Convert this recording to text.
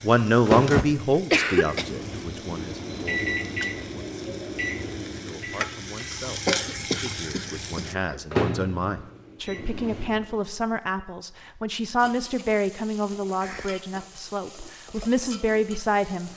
One no longer beholds the object which one has beholden. So apart from oneself, figures which one has in one's own mind. Picking a panful of summer apples when she saw Mr. Barry coming over the log bridge and up the slope, with Mrs. Barry beside him,